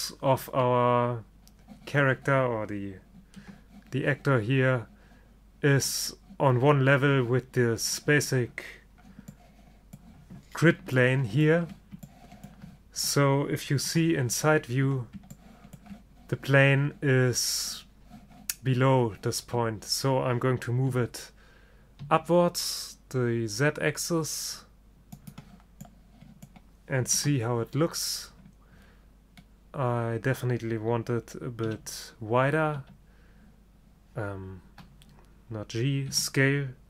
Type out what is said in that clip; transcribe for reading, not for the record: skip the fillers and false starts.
of our character or the actor here is on one level with this basic grid plane here. So if you see in side view, the plane is below this point, so I'm going to move it upwards, the Z-axis, and see how it looks. I definitely want it a bit wider, not G scale